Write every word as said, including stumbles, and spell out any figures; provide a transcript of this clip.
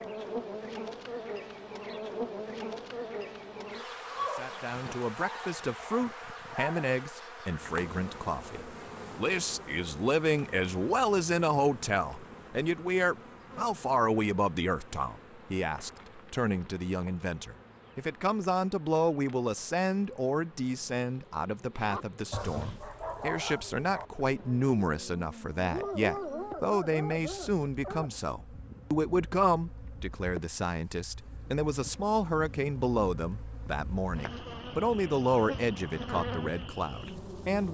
Sat down to a breakfast of fruit, ham and eggs, and fragrant coffee. This is living as well as in a hotel, and yet we are... How far are we above the Earth, Tom? He asked, turning to the young inventor. If it comes on to blow, we will ascend or descend out of the path of the storm. Airships are not quite numerous enough for that yet, though they may soon become so. It would come, declared the scientist, and there was a small hurricane below them that morning. But only the lower edge of it caught the red cloud, and